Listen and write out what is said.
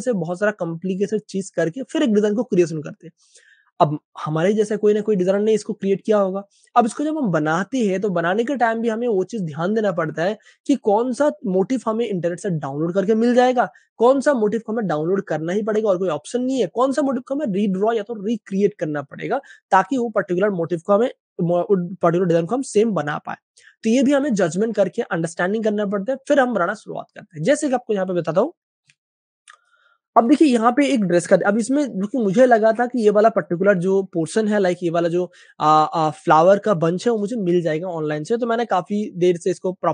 से बहुत सारा कॉम्प्लिकेटेड चीज़ करके फिर एक डिज़ाइन को क्रिएशन करते हैं। अब हमारे जैसा कोई ना कोई डिज़ाइनर ने इसको क्रिएट किया होगा। अब इसको जब हम बनाते हैं तो बनाने के टाइम भी हमें वो चीज़ ध्यान देना पड़ता है कि कौन-सा मोटिफ हमें इंटरनेट से डाउनलोड करके मिल जाएगा, कौन-सा मोटिफ को हमें डाउनलोड करना ही पड़ेगा और कोई ऑप्शन नहीं है, कौन-सा मोटिफ को हमें रीड्रॉ या तो रिक्रिएट करना पड़ेगा ताकि वो पर्टिकुलर मोटिफ को हमें पर्टिकुलर डिज़ाइन को हम सेम बना पाएँ। तो ये भी हमें जजमेंट करके अंडरस्टैंडिंग करना पड़ता है, फिर हम बनाना शुरुआत करते हैं। जैसे कि आपको यहाँ पे बताता हूँ, अब देखिए यहाँ पे एक ड्रेस का, अब इसमें क्योंकि मुझे लगा था कि ये वाला पर्टिकुलर जो पोर्शन है, लाइक ये वाला जो फ्लावर का बंच है वो मुझे मिल जाएगा ऑनलाइन से, तो मैंने काफी देर से इसको